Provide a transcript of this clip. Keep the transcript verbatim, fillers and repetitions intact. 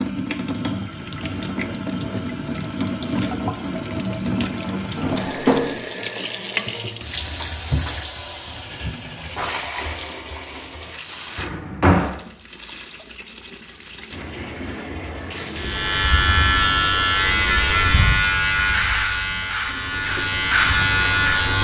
(no speech)